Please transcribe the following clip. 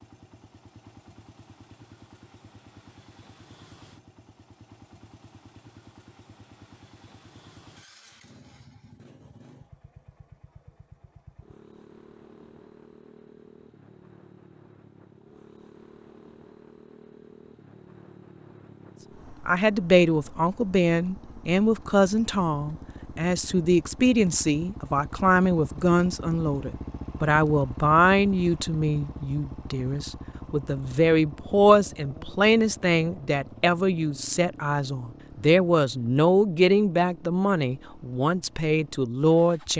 I had debated with Uncle Ben and with Cousin Tom as to the expediency of our climbing with guns unloaded, but I will bind you to me, you dearest, with the very poorest and plainest thing that ever you set eyes on. There was no getting back the money once paid to Lord